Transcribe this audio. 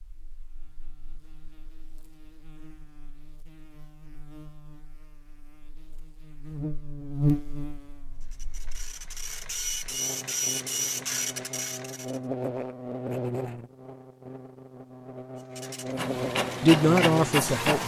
Did not offer to help